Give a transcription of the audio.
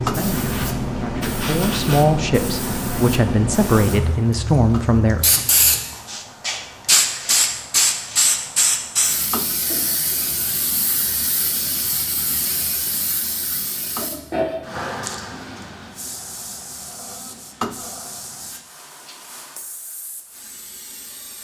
4 small ships, which had been separated in the storm from their...